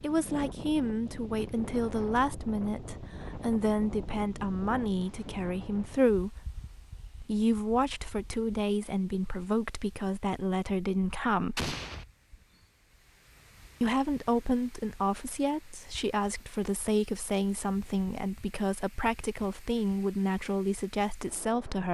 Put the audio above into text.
It was like him to wait until the last minute and then depend on money to carry him through. You've watched for 2 days and been provoked because that letter didn't come. You haven't opened an office yet? She asked for the sake of saying something and because a practical thing would naturally suggest itself to her.